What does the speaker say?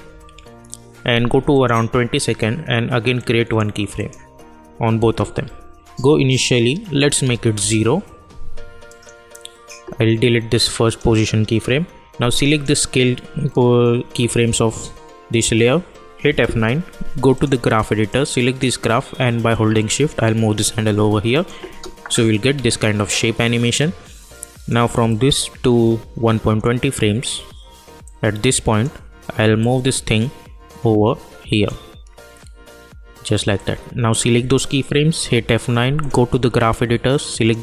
and go to around 20 seconds and again create one keyframe on both of them. Go initially, let's make it 0. I'll delete this first position keyframe. Now select the scale keyframes of this layer, hit F9, go to the graph editor, select this graph, and by holding shift I'll move this handle over here, so we'll get this kind of shape animation. Now from this to 1.20 frames, at this point I'll move this thing over here, just like that. Now select those keyframes, hit F9, go to the graph editor, select